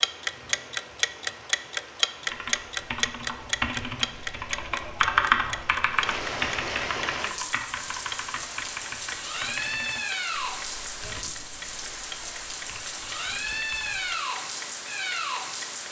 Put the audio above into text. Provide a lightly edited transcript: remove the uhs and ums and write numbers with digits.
(no speech)